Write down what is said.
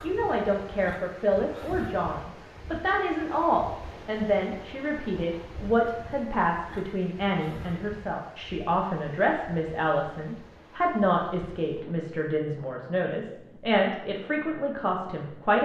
You know I don't care for Philip or John, but that isn't all." And then she repeated what had passed between Annie and herself. She often addressed Miss Allison, had not escaped Mr. Dinsmore's notice, and it frequently cost him quite